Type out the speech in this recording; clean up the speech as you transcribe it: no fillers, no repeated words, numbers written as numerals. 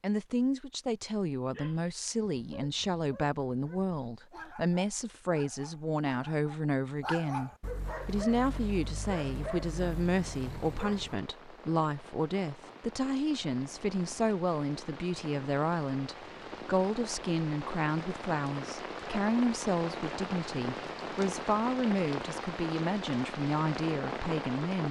And the things which they tell you are the most silly and shallow babble in the world, a mess of phrases worn out over and over again. It is now for you to say if we deserve mercy or punishment, life or death. The Tahitians, fitting so well into the beauty of their island, gold of skin and crowned with flowers, carrying themselves with dignity, were as far removed as could be imagined from the idea of pagan men.